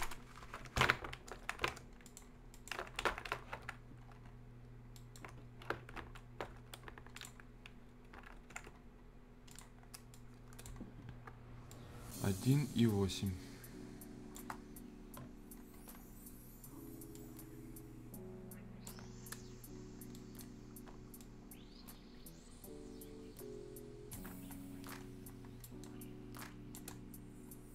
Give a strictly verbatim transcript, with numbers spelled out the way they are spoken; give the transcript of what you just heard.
один и восемь.